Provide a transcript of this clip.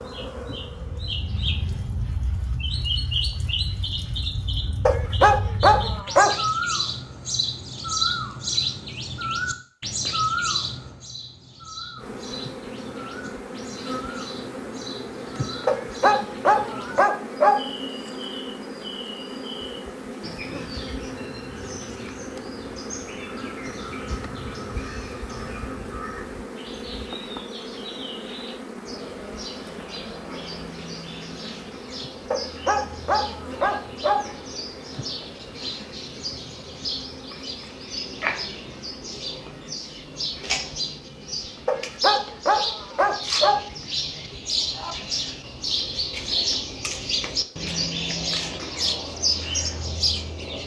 (no speech)